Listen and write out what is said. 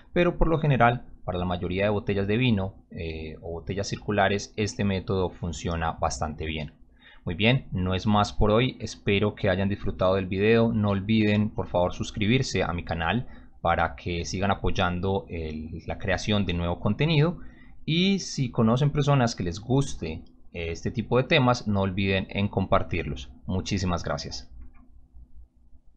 pero por lo general para la mayoría de botellas de vino o botellas circulares este método funciona bastante bien. Muy bien, no es más por hoy, espero que hayan disfrutado del video. No olviden por favor suscribirse a mi canal para que sigan apoyando la creación de nuevo contenido, y si conocen personas que les guste este tipo de temas no olviden en compartirlos. Muchísimas gracias.